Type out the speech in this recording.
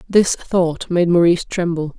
This thought made Maurice tremble.